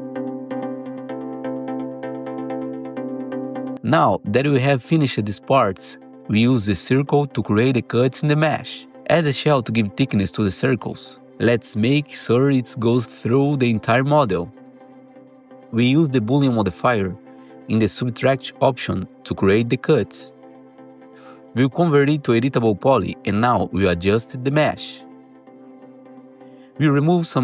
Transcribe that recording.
Now that we have finished these parts, we use the circle to create the cuts in the mesh. Add a shell to give thickness to the circles. Let's make sure it goes through the entire model. We use the Boolean modifier in the subtract option to create the cuts. We'll convert it to editable poly and now we'll adjust the mesh. We remove some